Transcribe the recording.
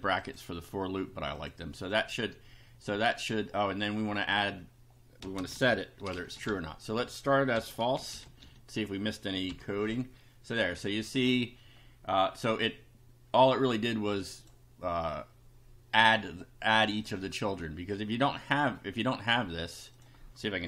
brackets for the for loop, but I like them. So that should, oh, and then we want to set it whether it's true or not. So let's start it as false, see if we missed any coding. So there, so you see, so all it really did was add each of the children, because if you don't have this, see if I can